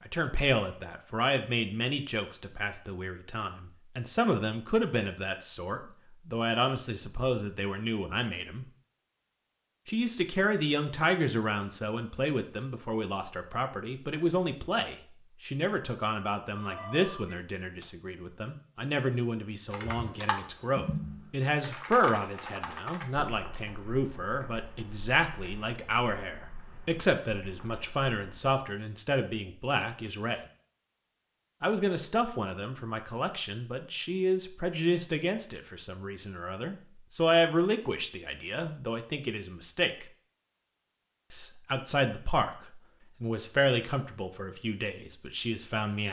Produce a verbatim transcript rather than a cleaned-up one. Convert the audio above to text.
I turned pale at that, for I have made many jokes to pass the weary time, and some of them could have been of that sort, though I had honestly supposed that they were new when I made 'em. She used to carry the young tigers around so and play with them before we lost our property, but it was only play. She never took on about them like this when their dinner disagreed with them. I never knew one to be so long getting its growth. It has fur on its head now, not like kangaroo fur, but exactly like our hair, except that it is much finer and softer, and instead of being black, is red. I was going to stuff one of them for my collection, but she is prejudiced against it for some reason or other, so I have relinquished the idea, though I think it is a mistake. Outside the park, and was fairly comfortable for a few days, but she has found me